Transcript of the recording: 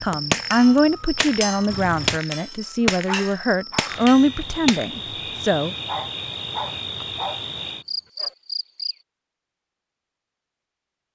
Come, I'm going to put you down on the ground for a minute to see whether you were hurt or only pretending. So,